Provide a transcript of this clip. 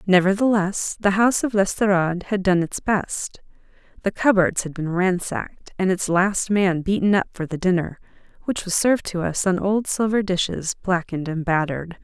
Nevertheless, the house of Lesterade had done its best. The cupboards had been ransacked, and its last man beaten up for the dinner, which was served to us on old silver dishes blackened and battered.